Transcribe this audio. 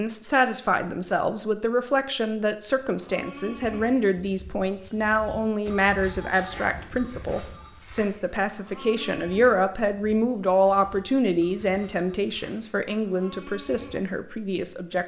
satisfied themselves with the reflection that circumstances had rendered these points now only matters of abstract principle, since the pacification of Europe had removed all opportunities and temptations for England to persist in her previous objections.